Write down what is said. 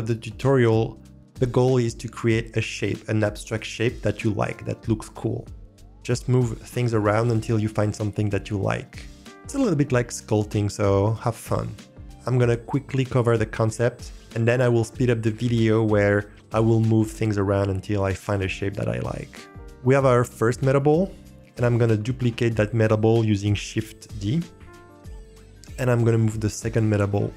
the tutorial, the goal is to create a shape, an abstract shape that you like, that looks cool. Just move things around until you find something that you like. It's a little bit like sculpting, so have fun. I'm gonna quickly cover the concept and then I will speed up the video where I will move things around until I find a shape that I like. We have our first metaball and I'm gonna duplicate that metaball using Shift D. And I'm gonna move the second metaball